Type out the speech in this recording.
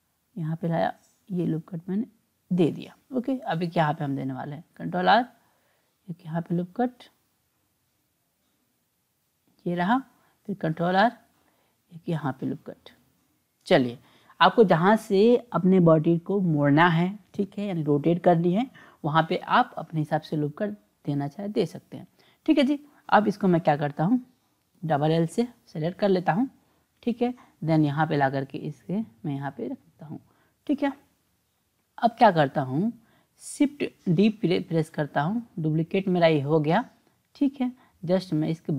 यहाँ पे लाया, ये लूप कट मैंने दे दिया। ओके, अभी यहाँ पे हम देने वाले हैं कंट्रोल आर, यहाँ पे लूप कट ये रहा, फिर कंट्रोल आर, एक यहाँ पे लूप कट। चलिए, आपको जहाँ से अपने बॉडी को मोड़ना है, ठीक है, यानी रोटेट करनी है, वहाँ पे आप अपने हिसाब से लूप कट देना चाहे दे सकते हैं। ठीक है जी, अब इसको मैं क्या करता हूँ, डबल एल से सेलेक्ट कर लेता हूँ, ठीक है, देन यहाँ पे ला करके इसके मैं यहाँ पे रखता हूँ। ठीक है, अब क्या करता हूँ, शिफ्ट डी प्रेस करता हूँ, डुप्लीकेट मेरा ये हो गया। ठीक है, जस्ट मैं इसके